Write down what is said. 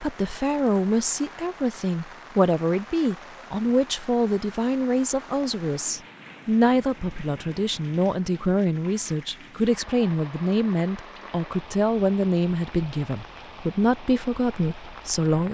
But the pharaoh must see everything, whatever it be, on which fall the divine rays of Osiris. Neither popular tradition nor antiquarian research could explain what the name meant or could tell when the name had been given. Would not be forgotten so long